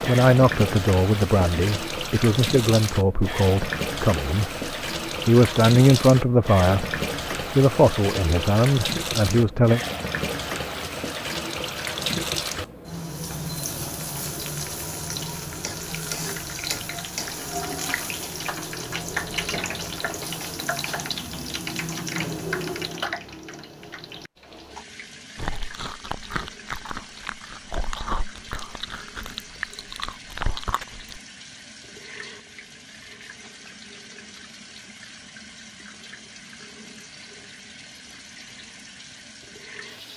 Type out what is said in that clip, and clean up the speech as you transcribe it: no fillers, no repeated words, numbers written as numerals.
When I knocked at the door with the brandy, it was Mr. Glenthorpe who called, "Come in." He was standing in front of the fire, with a fossil in his hand, and he was telling...